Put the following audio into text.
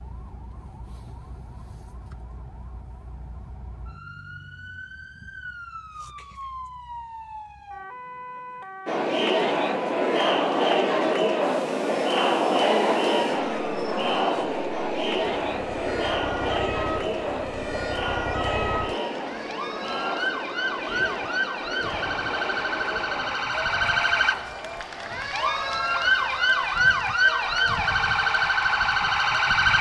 (no speech)